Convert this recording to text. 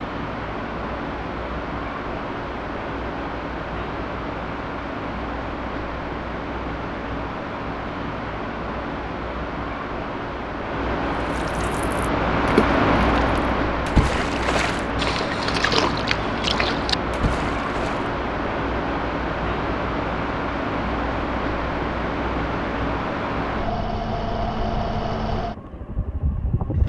(no speech)